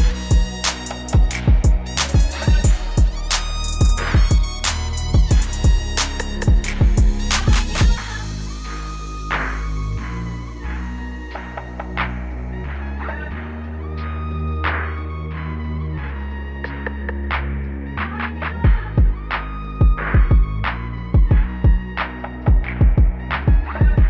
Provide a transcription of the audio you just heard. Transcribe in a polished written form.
(no speech)